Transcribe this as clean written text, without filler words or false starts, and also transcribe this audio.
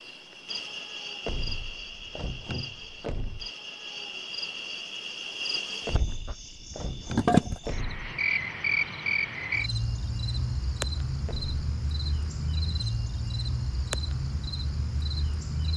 (no speech)